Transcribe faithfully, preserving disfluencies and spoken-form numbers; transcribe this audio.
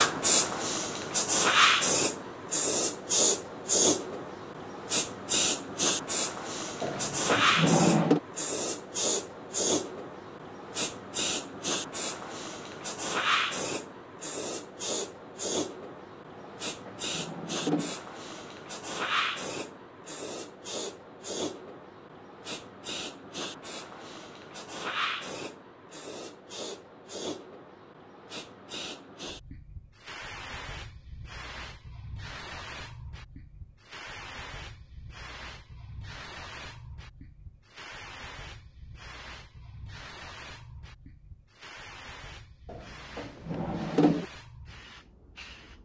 (no speech)